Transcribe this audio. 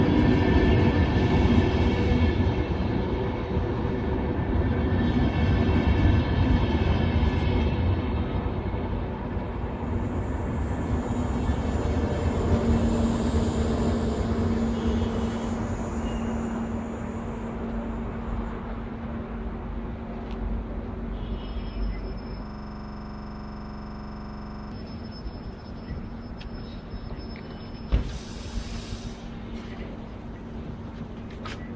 (no speech)